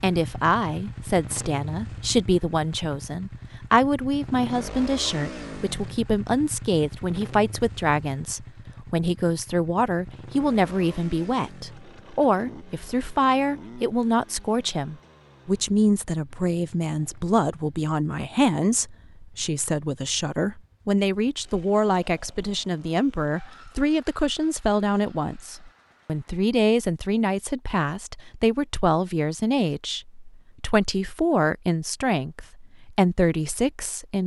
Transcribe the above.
And if I, said Stana, should be the one chosen, I would weave my husband a shirt which will keep him unscathed when he fights with dragons. When he goes through water, he will never even be wet. Or, if through fire, it will not scorch him. Which means that a brave man's blood will be on my hands, she said with a shudder. When they reached the warlike expedition of the Emperor, 3 of the cushions fell down at once. When 3 days and 3 nights had passed, they were 12 years in age, 24 in strength, and 36 in